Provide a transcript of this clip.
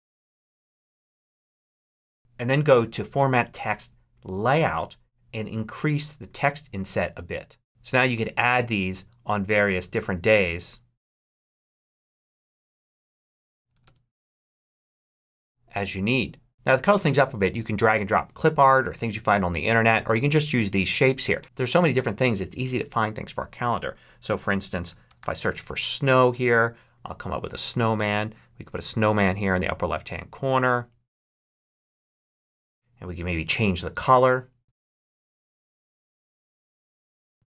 And then go to Format, Text, Layout and increase the text inset a bit. So now you can add these on various different days as you need. Now to color things up a bit you can drag and drop clip art or things you find on the internet, or you can just use these shapes here. There's so many different things it's easy to find things for our calendar. So for instance if I search for snow here I'll come up with a snowman. We can put a snowman here in the upper left hand corner. And we can maybe change the color.